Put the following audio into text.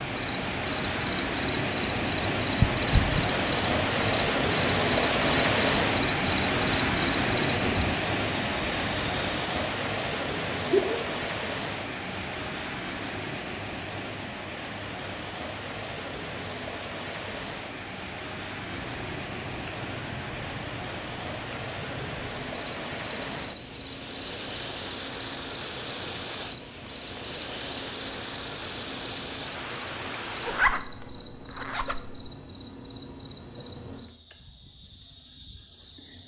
(no speech)